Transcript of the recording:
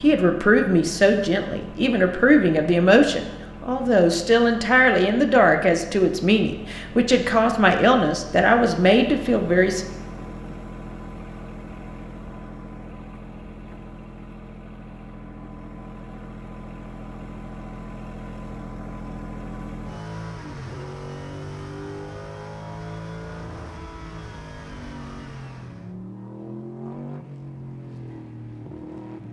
He had reproved me so gently, even approving of the emotion, although still entirely in the dark as to its meaning, which had caused my illness, that I was made to feel very